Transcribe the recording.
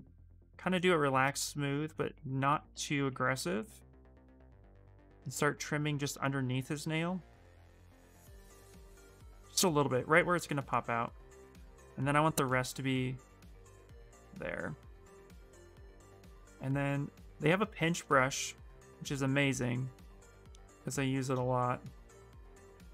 Kind of do it relaxed, smooth, but not too aggressive. And start trimming just underneath his nail. Just a little bit, right where it's going to pop out. And then I want the rest to be there. And then they have a pinch brush, which is amazing because I use it a lot.